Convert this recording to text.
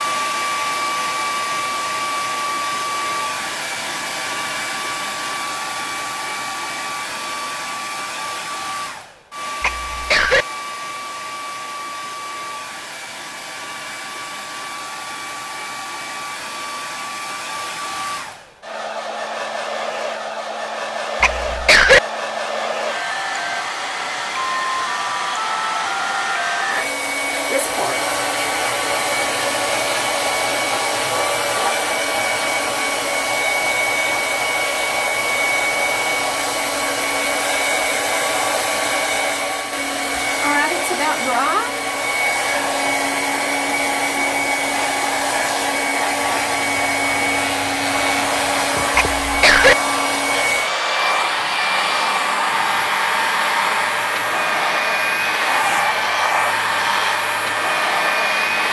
Dry.